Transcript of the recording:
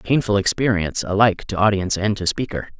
painful experience alike to audience and to speaker.